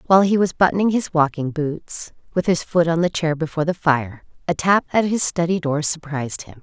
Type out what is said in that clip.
While he was buttoning his walking boots, with his foot on the chair before the fire, a tap at his study door surprised him.